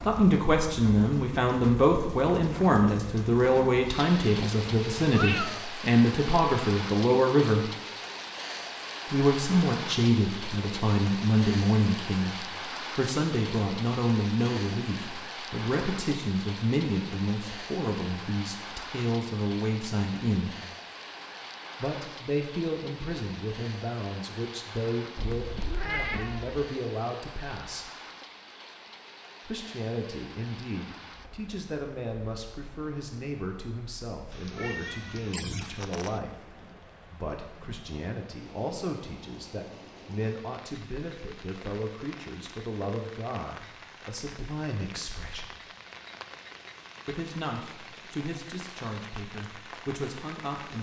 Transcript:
Stopping to question them, we found them both well informed as to the railway timetables of the vicinity, and the topography of the lower river. We were somewhat jaded by the time Monday morning came, for Sunday brought not only no relief, but repetitions of many of the most horrible of these tales of a wayside inn. But they feel imprisoned within bounds which they will apparently never be allowed to pass. Christianity, indeed, teaches that a man must prefer his neighbor to himself in order to gain eternal life. But Christianity also teaches that men ought to benefit their fellow creatures for the love of God, a sublime expression. With his knife to his discharge paper, which was hung up in